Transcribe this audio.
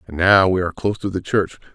And now we are close to the church.